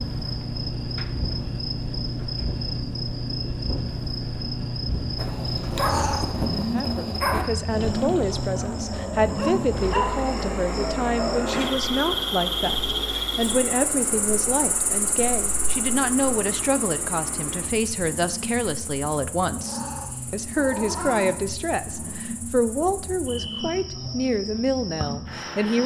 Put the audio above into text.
Because Anatolia's presence had vividly recalled to her the time when she was not like that, and when everything was light and gay. She did not know what a struggle it cost him to face her thus carelessly all at once. Heard his cry of distress, for Walter was quite near the mill now, and he